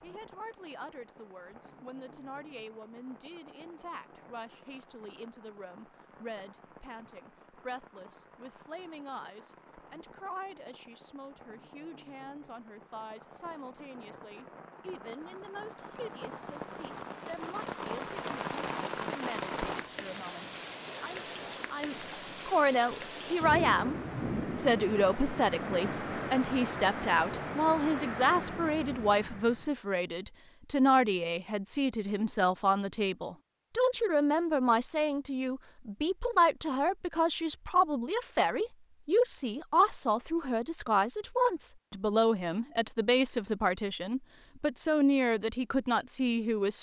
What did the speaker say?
He had hardly uttered the words when the Thénardier woman did, in fact, rush hastily into the room, red, panting, breathless, with flaming eyes, and cried as she smote her huge hands on her thighs simultaneously, "Even in the most hideous of beasts there must be a dignity." Meditated for a moment. I'm Coronel, here I am," said Udo pathetically, and he stepped out, while his exasperated wife vociferated. Thénardier had seated himself on the table. "Don't you remember my saying to you, 'Be polite to her because she's probably a fairy'? You see, I saw through her disguise at once." Below him, at the base of the partition, but so near that he could not see who was